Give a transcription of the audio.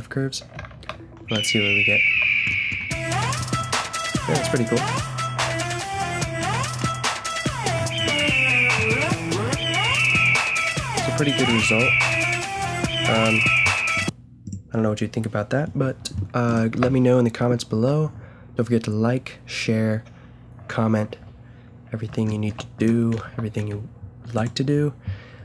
curves. Let's see what we get. Yeah, that's pretty cool. It's a pretty good result. I don't know what you think about that, but let me know in the comments below. Don't forget to like, share, comment, everything you need to do, everything you like to do.